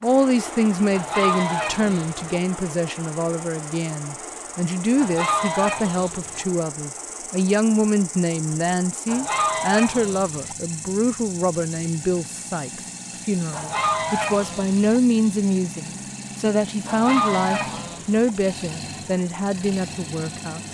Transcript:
All these things made Fagin determined to gain possession of Oliver again, and to do this he got the help of 2 others, a young woman named Nancy and her lover, a brutal robber named Bill Sikes' funeral, which was by no means amusing, so that he found life no better than it had been at the workhouse.